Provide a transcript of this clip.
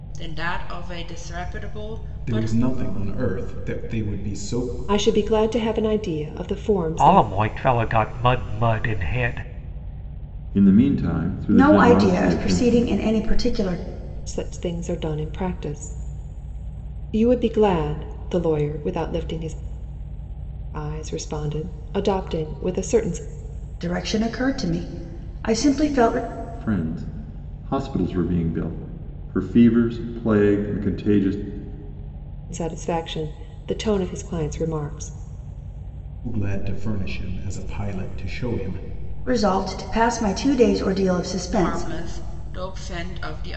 than that of a disreputable... There is nothing on earth that they would be so... I should be glad to have an idea of the forms... All them white fella got mud in head. In the meantime... No idea of proceeding in any particular... Such things are done in practice. You would be glad, the lawyer, without lifting his eyes, responded, adopting with a certain... Direction occurred to me. I simply felt... Friends, hospitals were being built. For fevers, plague, and contagious... Satisfaction, the tone of his client's remarks. Glad to furnish him as a pilot to show him. Resolved to pass my 2 days' ordeal of suspense. Harmless, dope scent of the